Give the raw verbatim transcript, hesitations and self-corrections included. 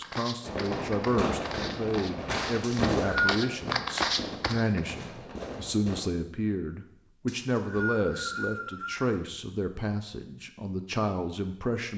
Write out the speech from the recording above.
constantly traversed and played ever new apparitions, vanishing as soon as they appeared, which nevertheless left a trace of their passage on the child's impressionable